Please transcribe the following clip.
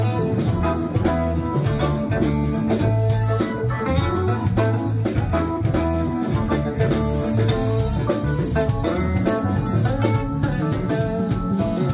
(no speech)